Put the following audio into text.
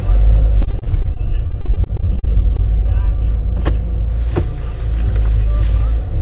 (no speech)